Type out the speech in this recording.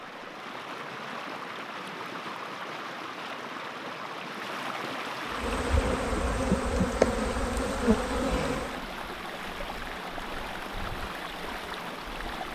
(no speech)